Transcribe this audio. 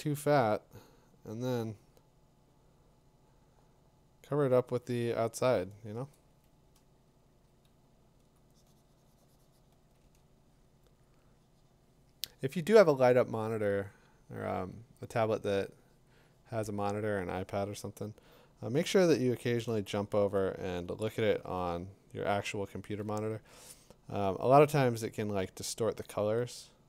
too fat, and then cover it up with the outside, you know? If you do have a light up monitor or a tablet that has a monitor, an iPad or something, make sure that you occasionally jump over and look at it on your actual computer monitor. A lot of times it can like distort the colors